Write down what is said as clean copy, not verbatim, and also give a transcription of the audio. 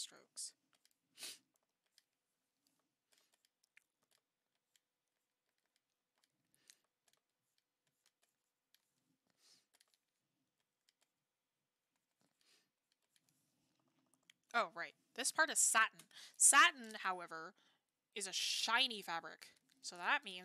strokes. Oh, right. This part is satin. Satin, however, is a shiny fabric. So that means